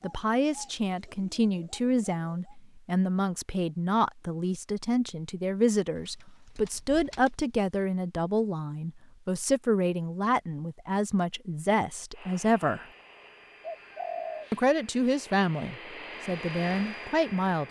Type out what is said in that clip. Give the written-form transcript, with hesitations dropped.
The pious chant continued to resound, and the monks paid not the least attention to their visitors, but stood up together in a double line, vociferating Latin with as much zest as ever. "Credit to his family," said the Baron, quite mildly.